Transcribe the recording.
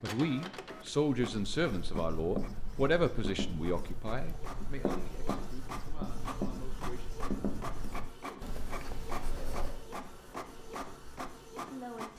But we, soldiers and servants of our Lord, whatever position we occupy, may only execute the command of our most gracious. Lower